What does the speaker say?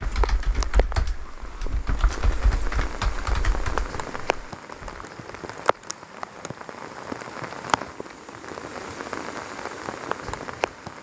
(no speech)